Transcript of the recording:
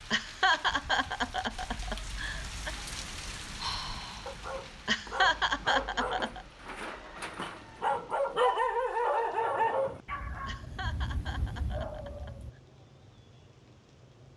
(no speech)